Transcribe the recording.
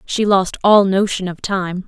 She lost all notion of time.